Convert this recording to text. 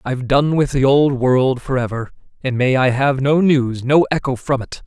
I've done with the old world forever, and may I have no news, no echo from it.